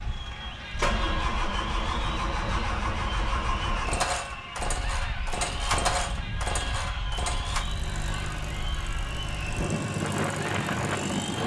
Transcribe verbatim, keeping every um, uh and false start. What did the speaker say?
(no speech)